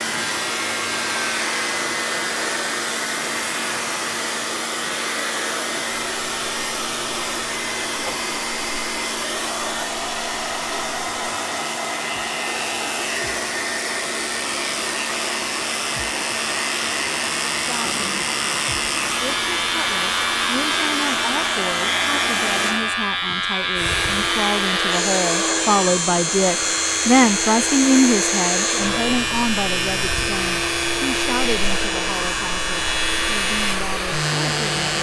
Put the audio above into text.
Tightly and crawled into the hole, followed by Dick. Then, thrusting in his head and holding on by the rugged stone, he shouted into the hollow passage.